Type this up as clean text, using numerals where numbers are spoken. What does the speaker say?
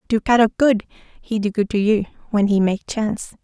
Du är good, he do good to you when he make chance.